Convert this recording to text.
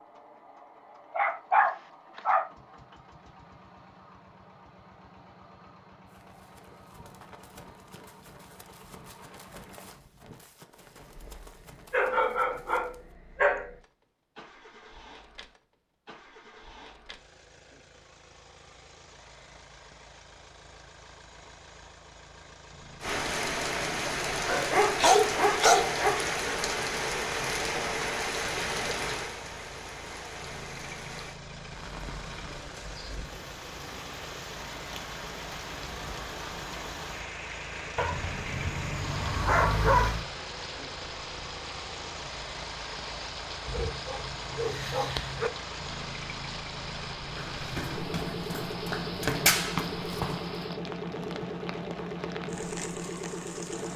(no speech)